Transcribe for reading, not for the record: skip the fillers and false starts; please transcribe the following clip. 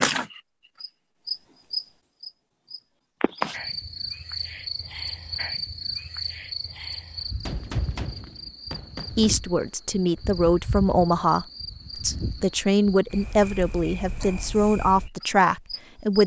Eastward to meet the road from Omaha. The train would inevitably have been thrown off the track and would